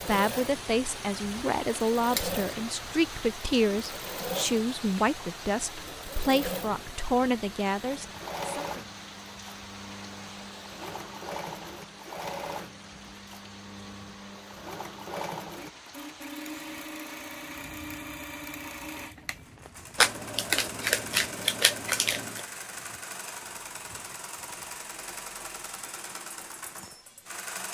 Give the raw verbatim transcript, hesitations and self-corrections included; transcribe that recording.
Fab with a face as red as a lobster and streaked with tears, shoes white with dust, play frock torn at the gathers.